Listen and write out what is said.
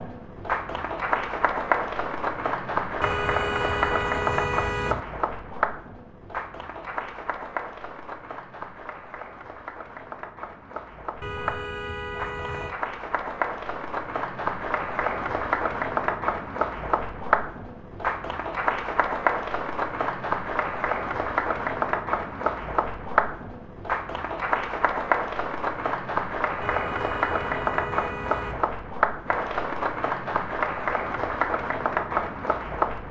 (no speech)